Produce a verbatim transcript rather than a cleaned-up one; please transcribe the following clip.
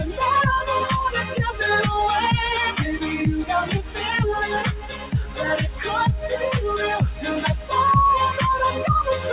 (no speech)